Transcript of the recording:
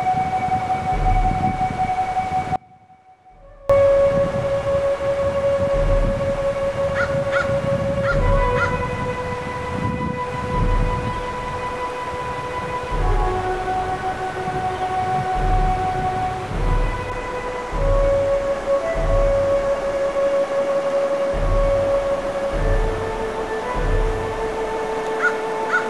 (no speech)